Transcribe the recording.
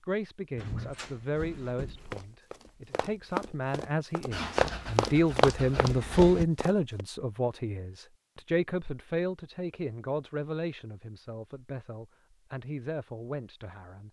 Grace begins at the very lowest point. It takes up man as he is, and deals with him in the full intelligence of what he is. Jacob had failed to take in God's revelation of himself at Bethel, and he therefore went to Haran.